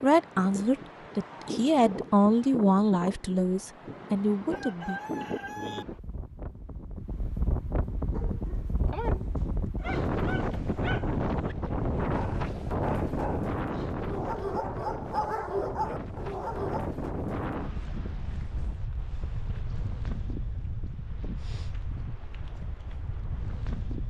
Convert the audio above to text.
Red answered that he had only one life to lose, and it would be.